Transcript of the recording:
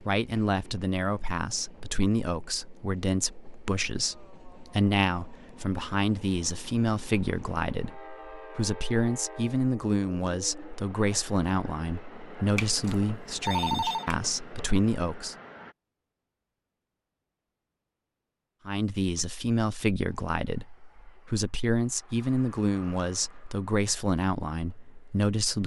Right and left of the narrow pass between the oaks were dense bushes, and now, from behind these, a female figure glided, whose appearance, even in the gloom, was, though graceful in outline, noticeably strange. Pass between the oaks. Behind these, a female figure glided, whose appearance, even in the gloom, was, though graceful in outline, noticeably